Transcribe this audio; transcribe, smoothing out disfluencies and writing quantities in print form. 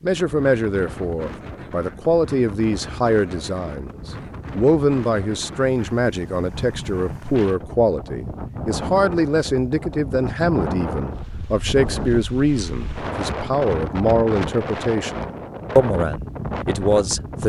Measure for measure, therefore, by the quality of these higher designs, woven by his strange magic on a texture of poorer quality, is hardly less indicative than Hamlet even, of Shakespeare's reason, of his power of moral interpretation. Cormoran. It was